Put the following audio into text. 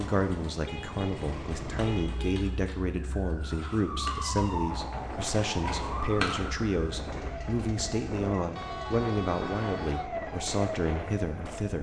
The garden was like a carnival, with tiny, gaily decorated forms in groups, assemblies, processions, pairs or trios, moving stately on, running about wildly, or sauntering hither or thither.